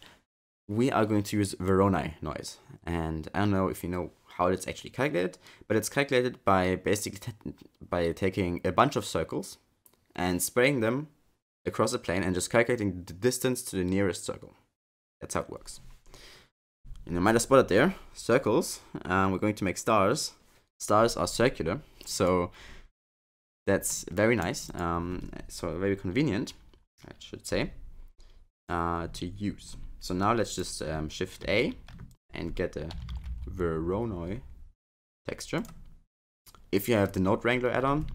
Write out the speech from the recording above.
we are going to use Voronoi noise. And I don't know if you know how it's actually calculated, but it's calculated by basically by taking a bunch of circles and spraying them across a plane and just calculating the distance to the nearest circle. That's how it works. And you might have spotted there, circles. We're going to make stars. Stars are circular, so that's very nice. So very convenient, I should say, to use. So now let's just Shift A and get a Voronoi texture. If you have the Node Wrangler add-on,